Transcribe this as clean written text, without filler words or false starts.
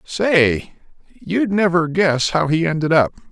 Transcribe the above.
Say, you'd never guess how he ended up.